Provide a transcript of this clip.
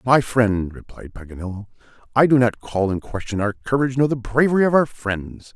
"My friend," replied Paganel, "I do not call in question our courage nor the bravery of our friends.